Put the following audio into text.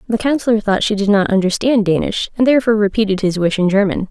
The counselor thought she did not understand Danish, and therefore repeated his wish in German.